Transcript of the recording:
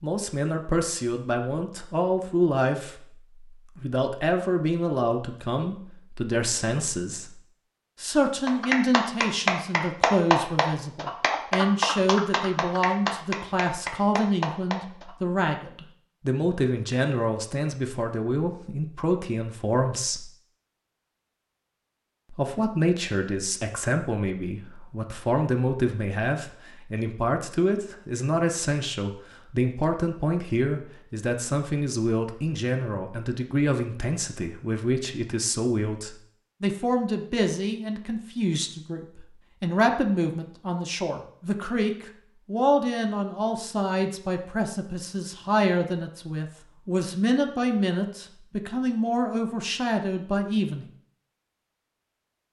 Most men are pursued by want all through life, without ever being allowed to come to their senses. Certain indentations in their clothes were visible, and showed that they belonged to the class called in England the ragged. The motive in general stands before the will in protean forms. Of what nature this example may be, what form the motive may have, and impart to it, is not essential. The important point here is that something is willed in general and the degree of intensity with which it is so willed. They formed a busy and confused group, in rapid movement on the shore. The creek, walled in on all sides by precipices higher than its width, was minute by minute becoming more overshadowed by evening.